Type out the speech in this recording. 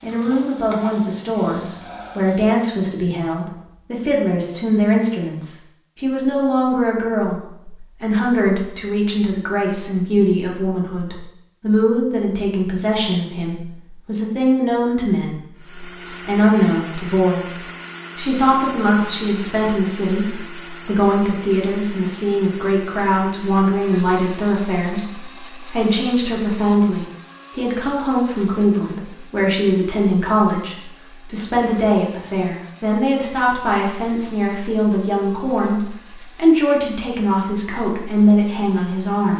In a room above one of the stores, where a dance was to be held, the fiddlers tuned their instruments. She was no longer a girl, and hungered to reach into the grace and beauty of womanhood. The mood that had taken possession of him was a thing known to men and unknown to boys. She thought of the months she had spent in the city, the going to theaters and the seeing of great crowds wandering in lighted thoroughfares had changed her profoundly. He had come home from Cleveland, where she was attending college, to spend a day at the fair. Then they had stopped by a fence near a field of young corn, and George had taken off his coat and let it hang on his arm.